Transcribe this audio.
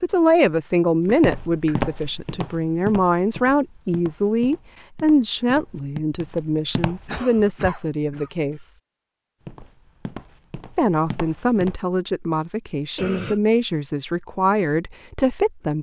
The delay of a single minute would be sufficient to bring their minds round easily and gently into submission to the necessity of the case. Then often some intelligent modification of the measures is required to fit them